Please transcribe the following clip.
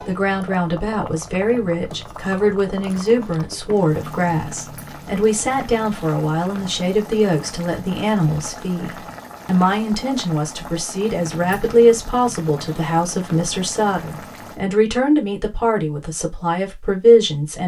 The ground round about was very rich, covered with an exuberant sward of grass, and we sat down for a while in the shade of the oaks to let the animals feed. And my intention was to proceed as rapidly as possible to the house of Mr. Sutter, and return to meet the party with a supply of provisions and